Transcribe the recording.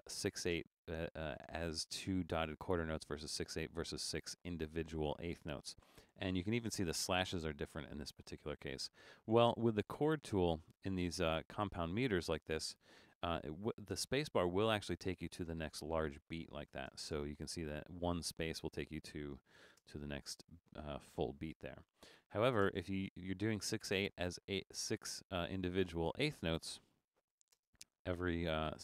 6/8 as 2 dotted quarter notes versus 6/8 versus 6 individual eighth notes. And you can even see the slashes are different in this particular case. Well, with the chord tool in these compound meters like this, the spacebar will actually take you to the next large beat like that. So you can see that one space will take you to the next full beat there. However, if you're doing 6/8 as 6 individual eighth notes, every